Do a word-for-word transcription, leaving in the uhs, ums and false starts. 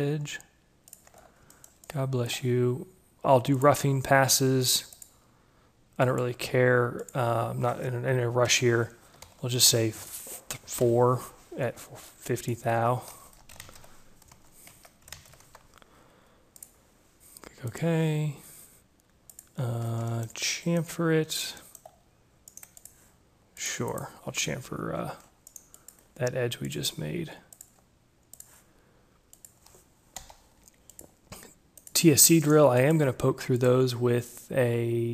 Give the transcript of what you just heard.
God bless you. I'll do roughing passes. I don't really care. Uh, I'm not in, in a rush here. We'll just say f four at fifty thou. Click OK. Uh, chamfer it. Sure, I'll chamfer uh, that edge we just made. T S C drill, I am going to poke through those with a